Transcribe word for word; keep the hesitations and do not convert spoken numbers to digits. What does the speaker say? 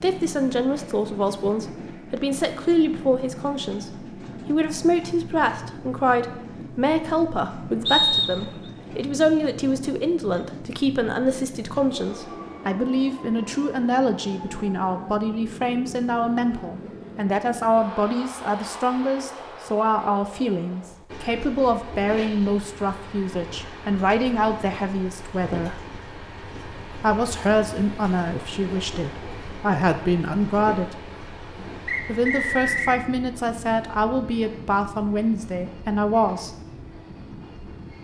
If this ungenerous thought of Osborne's had been set clearly before his conscience, he would have smote his breast and cried, mea culpa, with the best of them. It was only that he was too indolent to keep an unassisted conscience. I believe in a true analogy between our bodily frames and our mental, and that as our bodies are the strongest, so are our feelings, capable of bearing most rough usage and riding out the heaviest weather. I was hers in honor if she wished it. I had been unguarded. Within the first five minutes I said, I will be at Bath on Wednesday, and I was.